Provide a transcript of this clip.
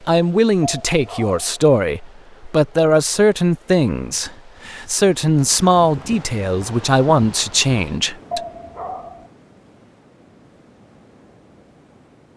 I am willing to take your story, but there are certain things, certain small details which I want to change.